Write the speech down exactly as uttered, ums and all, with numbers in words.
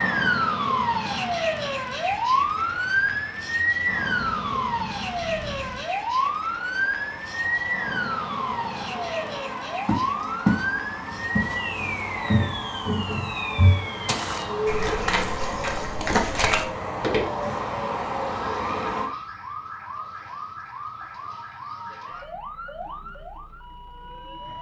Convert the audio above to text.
(no speech)